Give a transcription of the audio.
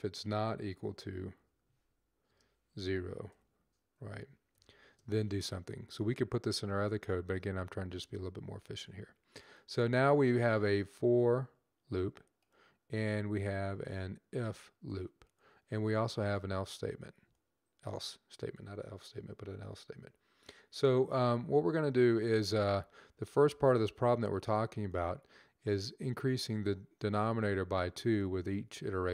if it's not equal to 0, right, then do something. So we could put this in our other code, but again, I'm trying to just be a little bit more efficient here. So now we have a for loop, and we have an if loop, and we also have an else statement. Else statement, not an else statement, but an else statement. So what we're going to do is the first part of this problem that we're talking about is increasing the denominator by 2 with each iteration.